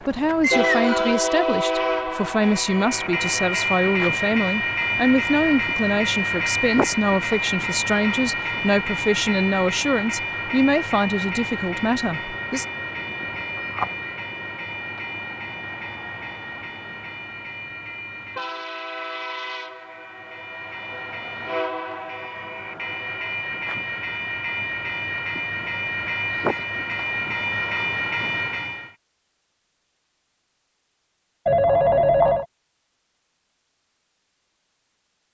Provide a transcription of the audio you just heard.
But how is your fame to be established? For famous you must be to satisfy all your family, and with no inclination for expense, no affection for strangers, no profession and no assurance, you may find it a difficult matter.